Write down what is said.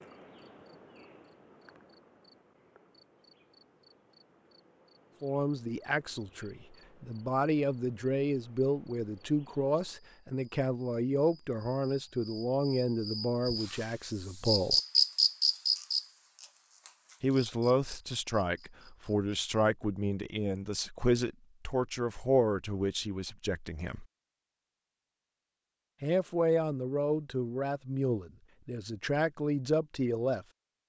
Forms the axle tree. The body of the dray is built where the two cross, and the cattle are yoked or harnessed to the long end of the bar, which acts as a pole. He was loath to strike, for to strike would mean to end the exquisite torture of horror to which he was subjecting him. Halfway on the road to Rathmullen, there's a track leads up to your left.